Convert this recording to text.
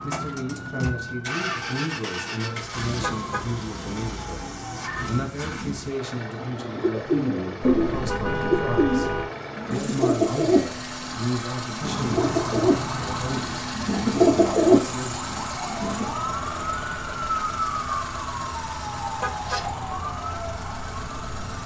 Mr. Bean famously wavers in the estimation of media communicators, and a very appreciation of the usually opinionated postcard replies. They admire Google, believe artificial intelligence will become obsolete.